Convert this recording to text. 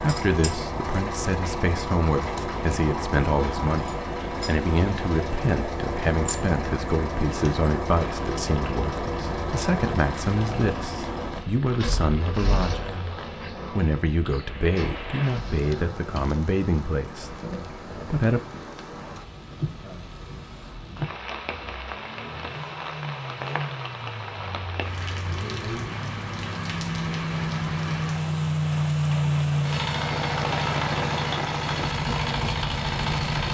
After this, the prince set his face homeward, as he had spent all his money, and he began to repent of having spent his gold pieces on advice that seemed worthless. The second maxim is this: you are the son of a Raja. Whenever you go to bathe, do not bathe at the common bathing place, but at a